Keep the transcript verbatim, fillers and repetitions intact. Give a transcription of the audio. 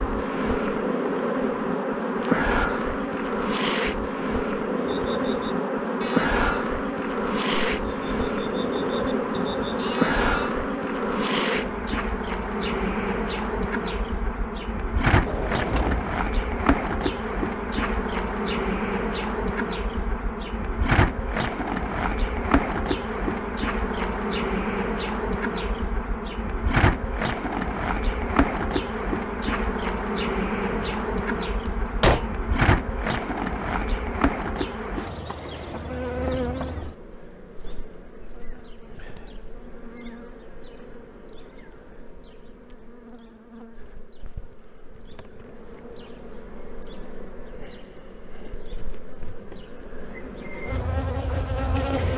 (no speech)